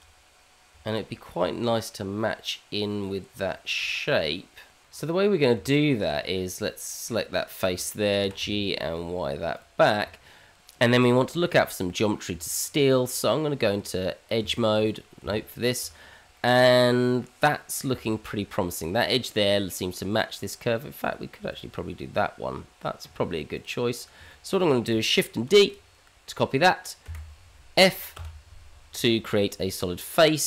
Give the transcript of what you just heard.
And it'd be quite nice to match in with that shape. So the way we're going to do that is, let's select that face there, G and Y that back. And then we want to look out for some geometry to steal. So I'm going to go into edge mode, note for this. And that's looking pretty promising. That edge there seems to match this curve. In fact, we could actually probably do that one. That's probably a good choice. So what I'm going to do is Shift and D to copy that. F to create a solid face.